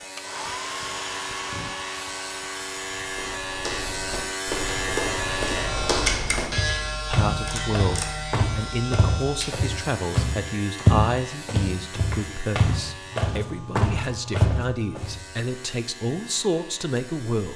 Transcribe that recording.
Part of the world, and in the course of his travels had used eyes and ears to good purpose. Everybody has different ideas, and it takes all sorts to make a world.